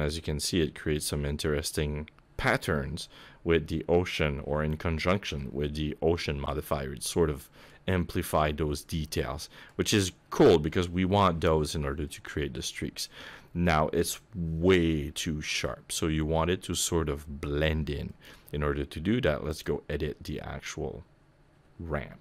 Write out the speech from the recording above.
As you can see, it creates some interesting patterns with the ocean, or in conjunction with the ocean modifier. It sort of amplify those details, which is cool because we want those in order to create the streaks. Now it's way too sharp, so you want it to sort of blend in. In order to do that, let's go edit the actual ramp.